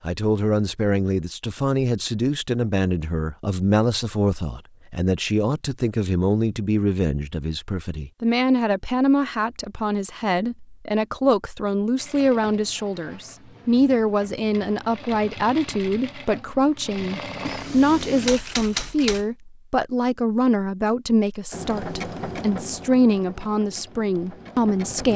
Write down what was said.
I told her unsparingly that Stefani had seduced and abandoned her of malice aforethought, and that she ought to think of him only to be revenged of his perfidy. The man had a Panama hat upon his head and a cloak thrown loosely around his shoulders. Neither was in an upright attitude, but crouching, not as if from fear, but like a runner about to make a start, and straining upon the spring. Common scamp,